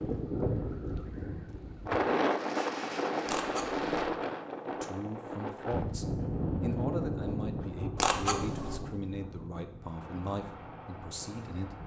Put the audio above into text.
True from false, in order that I might be able clearly to discriminate the right path in life and proceed in it